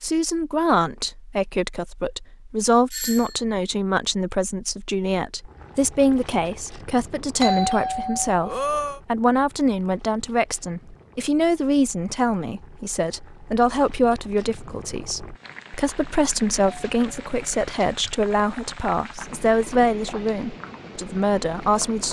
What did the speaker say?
"Susan Grant," echoed Cuthbert, resolved not to know too much in the presence of Juliet. This being the case, Cuthbert determined to act for himself, and one afternoon went down to Rexton. "If you know the reason, tell me," he said, "and I'll help you out of your difficulties." Cuthbert pressed himself against the quickset hedge to allow her to pass, as there was very little room. "The murder asked me to